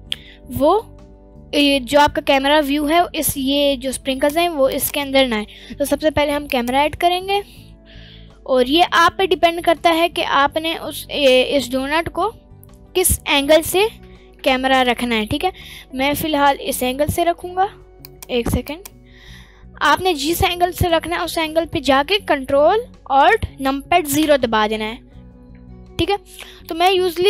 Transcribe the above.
वो जो आपका कैमरा व्यू है ये जो स्प्रिंकल्स हैं वो इसके अंदर ना है। तो सबसे पहले हम कैमरा ऐड करेंगे और ये आप पे डिपेंड करता है कि आपने इस डोनट को किस एंगल से कैमरा रखना है। ठीक है, मैं फ़िलहाल इस एंगल से रखूँगा। एक सेकेंड, आपने जिस एंगल से रखना है उस एंगल पे जाके कंट्रोल ऑल्ट नंबर 0 दबा देना है। ठीक है, तो मैं यूजली